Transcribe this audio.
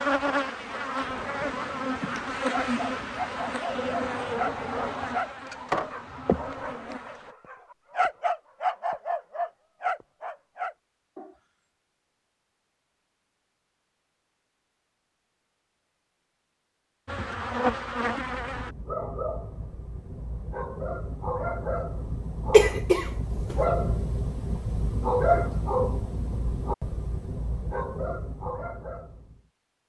(no speech)